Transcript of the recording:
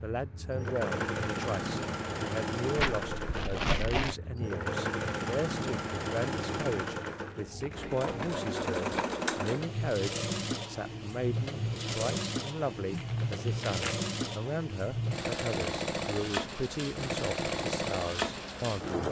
The lad turned round with a trice. He had near lost both nose and ears. There stood the grandest carriage, with 6 white horses to it, and in the carriage sat a maiden as bright and lovely as the sun, and round her sat others, who were as pretty and soft as stars. Margaret.